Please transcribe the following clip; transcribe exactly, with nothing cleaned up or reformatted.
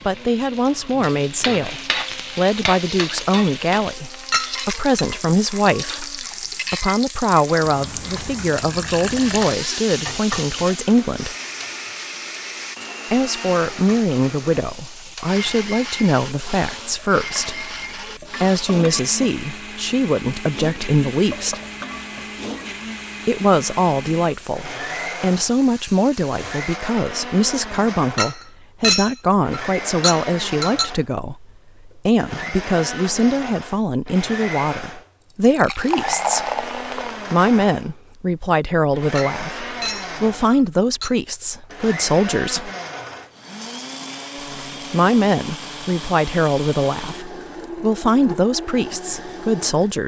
But they had once more made sail, led by the Duke's own galley, a present from his wife, upon the prow whereof the figure of a golden boy stood pointing towards England. As for marrying the widow, I should like to know the facts first. As to Missus C, she wouldn't object in the least. It was all delightful, and so much more delightful because Missus Carbuncle had not gone quite so well as she liked to go, and because Lucinda had fallen into the water. "They are priests." "My men," replied Harold with a laugh, "will find those priests good soldiers." "My men," replied Harold with a laugh, "will find those priests good soldiers."